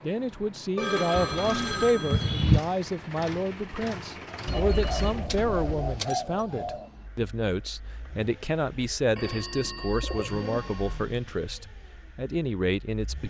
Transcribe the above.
Then it would seem that I have lost favor in the eyes of my lord the prince, or that some fairer woman has found it. Of notes, and it cannot be said that his discourse was remarkable for interest, at any rate in its beginning.